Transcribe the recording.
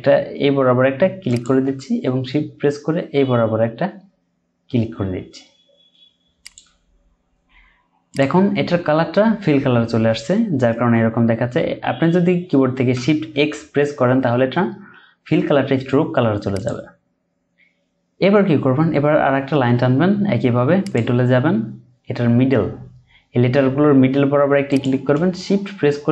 এটা এই বরাবর একটা ক্লিক করে দিচ্ছি এবং শিফট প্রেস করে এই বরাবর একটা ক্লিক করে দিচ্ছি। দেখুন এটার কালারটা ফিল কালার চলে আসছে, যার কারণে এরকম দেখাচ্ছে। আপনি যদি কিবোর্ড থেকে শিফট এক্স প্রেস করেন তাহলে এটা ফিল কালারটা স্ট্রোক কালার চলে যাবে। এবার কি করবেন, এবার আর একটা লাইন টানবেন, একইভাবে পেটুলে যাবেন, এটার মিডল, এই লেটারগুলোর মিডল বরাবর একটি ক্লিক করবেন, শিফট প্রেস